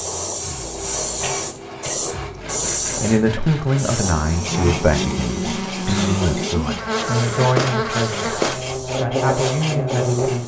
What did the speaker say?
And in the twinkling of an eye she was back again, beaming with joy, and enjoying the pleasure that happy union had indeed